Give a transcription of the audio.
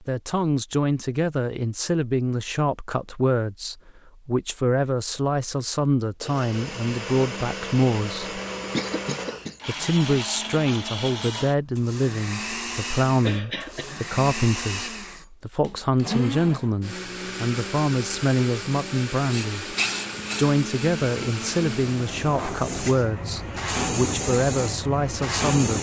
Their tongues join together in syllabing the sharp-cut words, which forever slice asunder time and the broad-backed moors. The timbers strain to hold the dead and the living, the ploughmen, the carpenters, the fox-hunting gentlemen, and the farmers smelling of mutton brandy, join together in syllabing the sharp-cut words, which forever slice asunder